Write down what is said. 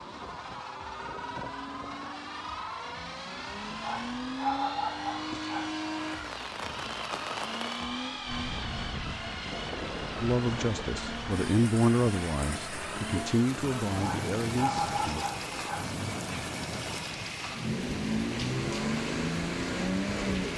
Love of justice, whether inborn or otherwise, to continue to abide the arrogance and